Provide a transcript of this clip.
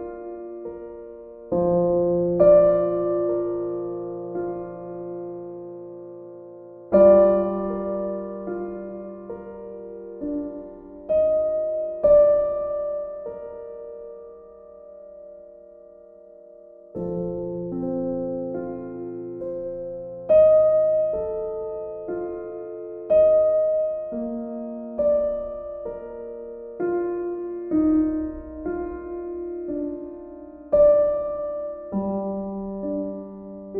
(no speech)